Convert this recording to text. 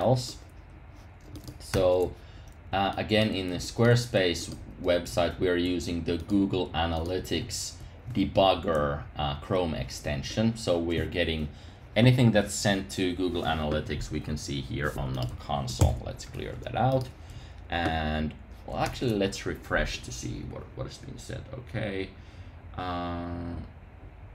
else. So again, in the Squarespace website, we are using the Google Analytics debugger Chrome extension. So we are getting anything that's sent to Google Analytics, we can see here on the console. Let's clear that out. And well, actually, let's refresh to see what has been said. Okay.